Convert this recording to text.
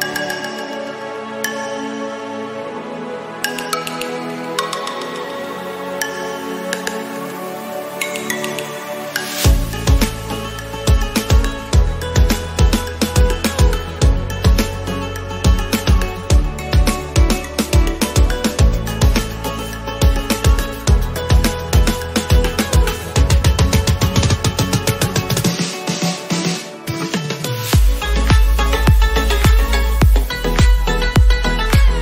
(no speech)